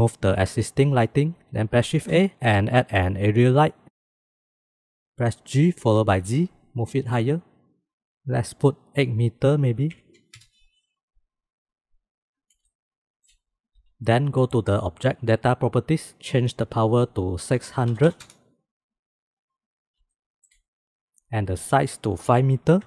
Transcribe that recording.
Move the existing lighting, then press Shift A and add an area light. Press G followed by Z, move it higher. Let's put 8 meters maybe. Then go to the object data properties, change the power to 600 and the size to 5 meters.